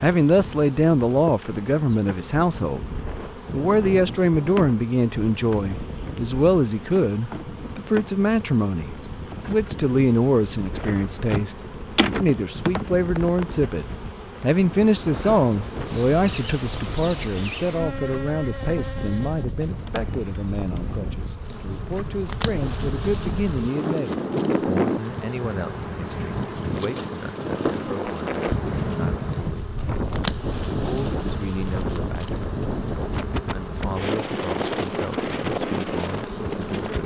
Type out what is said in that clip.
Having thus laid down the law for the government of his household, the worthy Estramaduran began to enjoy, as well as he could, the fruits of matrimony, which to Leonora's inexperienced taste were neither sweet-flavored nor insipid. Having finished his song, Loaysa took his departure, and set off at a rounder pace than might have been expected of a man on crutches, to report to his friends what a good beginning he had made. More than anyone else in history, Weixen had ever wondered at the landscape. The whole Sweeney noble of Aggeneys, and the father of the gods himself, was from Gaul to Britain,